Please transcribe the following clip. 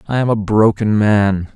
I am a broken man.